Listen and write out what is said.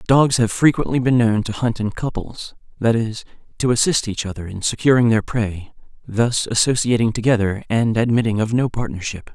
Dogs have frequently been known to hunt in couples, that is, to assist each other in securing their prey, thus associating together and admitting of no partnership.